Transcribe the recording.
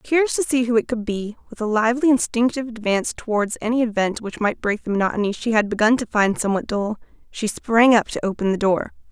Curious to see who it could be, with a lively, instinctive advance towards any event which might break the monotony she had begun to find somewhat dull, she sprang up to open the door.